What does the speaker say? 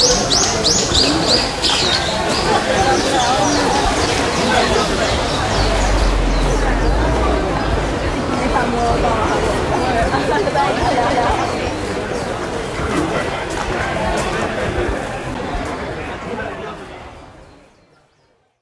(no speech)